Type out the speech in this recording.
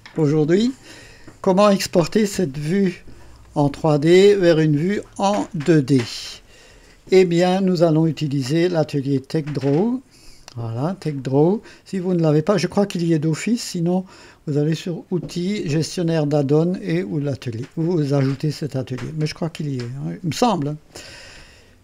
Aujourd'hui, comment exporter cette vue en 3D vers une vue en 2D? Eh bien, nous allons utiliser l'atelier TechDraw. Voilà, TechDraw. Si vous ne l'avez pas, je crois qu'il y est d'office, sinon vous allez sur Outils, Gestionnaire d'add-on et ou l'atelier. Vous ajoutez cet atelier, mais je crois qu'il y est, hein, il me semble.